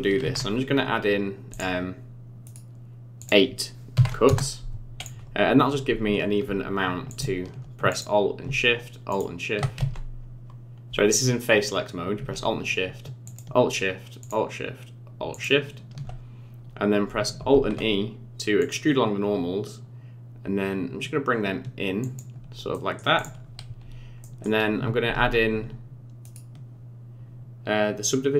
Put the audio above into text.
do this. I'm just going to add in 8 cuts, and that'll just give me an even amount to press Alt and Shift, Alt and Shift. Sorry, this is in face select mode. Press Alt and Shift, Alt Shift, Alt Shift, Alt Shift, and then press Alt and E to extrude along the normals, and then I'm just going to bring them in, sort of like that, and then I'm going to add in the subdivision.